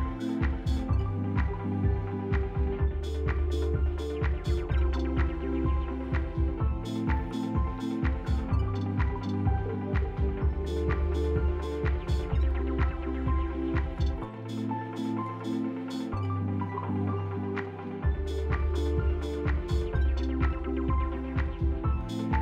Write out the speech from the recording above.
(no speech)